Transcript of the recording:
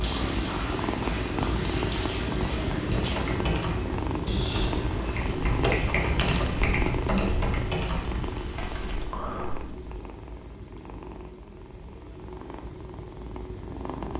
(no speech)